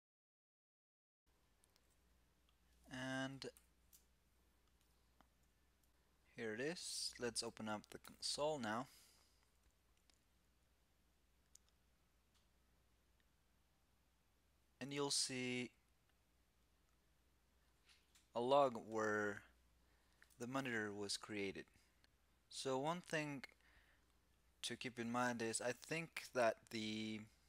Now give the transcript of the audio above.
And here it is. Let's open up the console now. And you'll see a log where the monitor was created. So one thing to keep in mind is I think that the